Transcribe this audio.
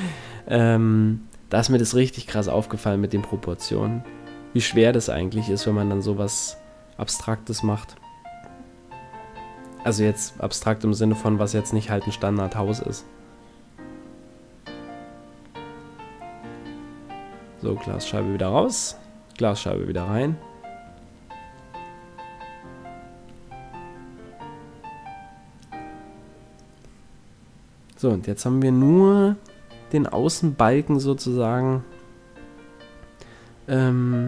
Da ist mir das richtig krass aufgefallen mit den Proportionen. Wie schwer das eigentlich ist, wenn man dann sowas Abstraktes macht. Also jetzt abstrakt im Sinne von, was jetzt nicht halt ein Standardhaus ist. So, Glasscheibe wieder raus, Glasscheibe wieder rein. So, und jetzt haben wir nur den Außenbalken sozusagen